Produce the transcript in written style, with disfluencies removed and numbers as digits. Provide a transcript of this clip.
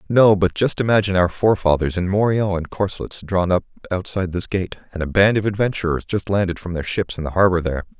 No, but just imagine our forefathers in morions and corselets drawn up outside this gate, and a band of adventurers just landed from their ships in the harbor there.